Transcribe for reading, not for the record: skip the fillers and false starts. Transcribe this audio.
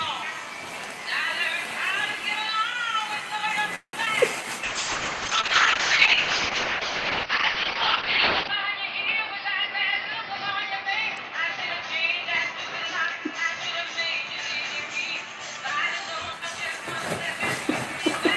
(no speech)